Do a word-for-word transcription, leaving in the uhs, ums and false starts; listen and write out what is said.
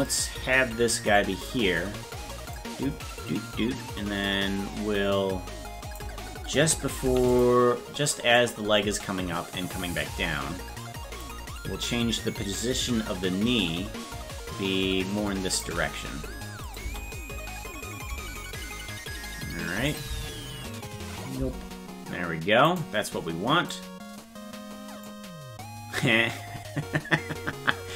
Let's have this guy be here. Doot, doot, doot. And then we'll, just before, just as the leg is coming up and coming back down, we'll change the position of the knee to be more in this direction. Alright. Nope. There we go. That's what we want.